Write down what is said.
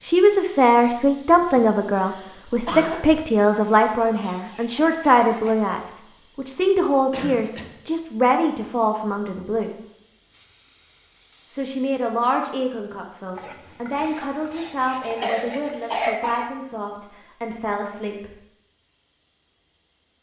She was a fair, sweet dumpling of a girl, with thick pigtails of light brown hair and short-sighted blue eyes, which seemed to hold tears just ready to fall from under the blue. So she made a large acorn cup full, and then cuddled herself in where the wood looked so bright and soft, and fell asleep.